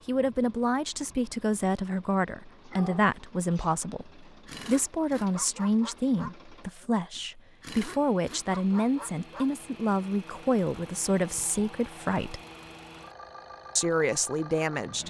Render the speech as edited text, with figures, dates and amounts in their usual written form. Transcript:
he would have been obliged to speak to Cosette of her garter, and that was impossible. This bordered on a strange theme, the flesh, before which that immense and innocent love recoiled with a sort of sacred fright. Seriously damaged.